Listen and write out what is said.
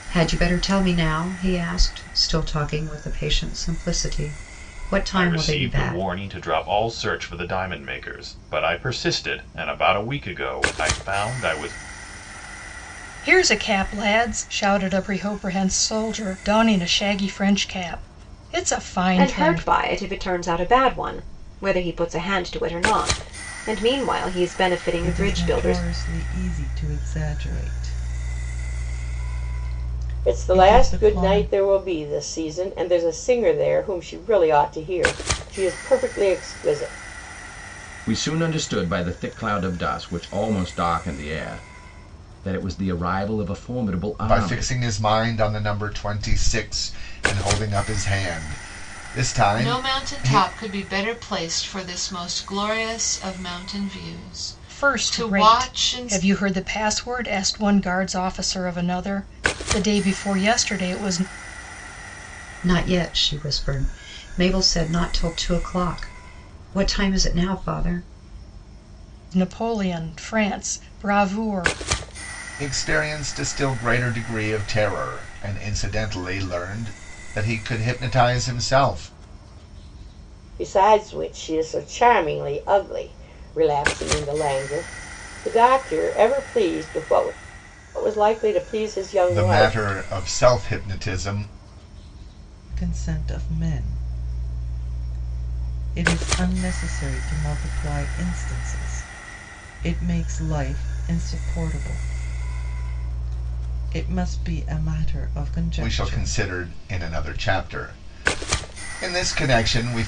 "Had you better tell me now?" he asked, still talking with a patient simplicity. "What time will they be back?" "I received the warning to drop all search for the diamond makers, but I persisted, and about a week ago I found I was..." "Here's a cap, lads!" shouted a prehoperant soldier, donning a shaggy French cap. "It's a fine and hurt by it if it turns out a bad one, whether he puts a hand to it or not. And meanwhile he is benefiting the bridge builders." It's notoriously easy to exaggerate. "It's the last good night there will be this season, and there's a singer there whom she really ought to hear. She is perfectly exquisite." We soon understood by the thick cloud of dust which almost darkened the air that it was the arrival of a formidable army. By fixing his mind on the number 26 and holding up his hand. This time... No mountain top could be better placed for this most glorious of mountain views. "First to watch and... Have you heard the password?" asked one guards officer of another. "The day before yesterday it was..." "Not yet," she whispered. "Mabel said not till 2 o'clock. What time is it now, Father?" "Napoleon, France, bravoure." Experienced a still greater degree of terror, and incidentally learned that he could hypnotize himself. "Besides which, she is so charmingly ugly," relapsing into languor. The doctor, ever pleased with what was likely to please his young wife. The matter of self-hypnotism. Consent of men. It is unnecessary to multiply instances. It makes life insupportable. It must be a matter of conjecture. We shall consider in another chapter. In this connection, we